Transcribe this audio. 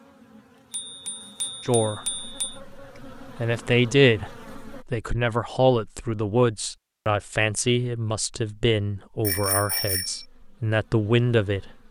Jor. And if they did, they could never haul it through the woods. But I fancy it must have been over our heads, and that the wind of it